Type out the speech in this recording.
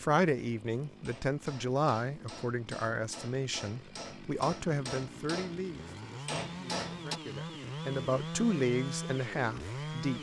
Friday evening, the 10th of July, according to our estimation, we ought to have been 30 leagues and about 2.5 leagues deep.